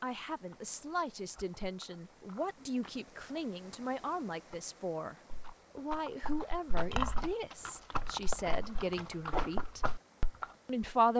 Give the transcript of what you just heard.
I haven't the slightest intention. What do you keep clinging to my arm like this for?" "Why, whoever is this?" she said, getting to her feet. "Father!